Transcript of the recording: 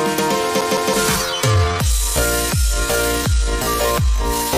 (no speech)